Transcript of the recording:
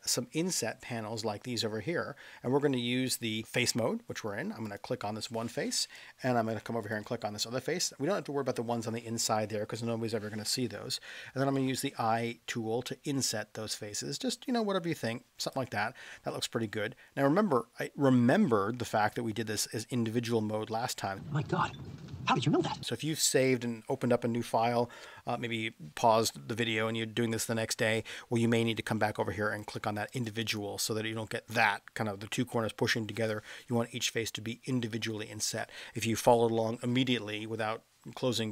some inset panels like these over here. And we're going to use the face mode, which we're in. I'm going to click on this one face, and I'm going to come over here and click on this other face. We don't have to worry about the ones on the inside there because nobody's ever going to see those. And then I'm going to use the eye tool to inset those faces. Just, you know, whatever you think, something like that. That looks pretty good. Now remember, I remembered the fact that we did this as individual mode last time. My God. How did you know that? So if you've saved and opened up a new file, maybe paused the video and you're doing this the next day, well, you may need to come back over here and click on that individual so that you don't get that kind of the two corners pushing together. You want each face to be individually inset. If you followed along immediately without closing